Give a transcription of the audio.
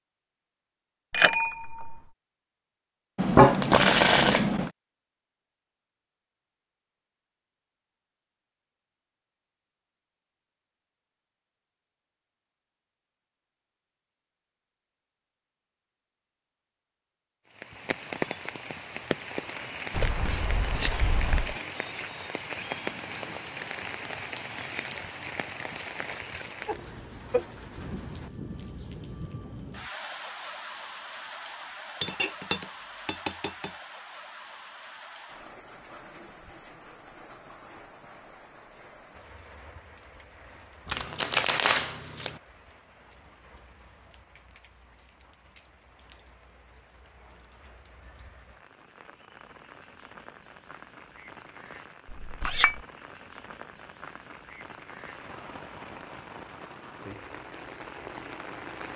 (no speech)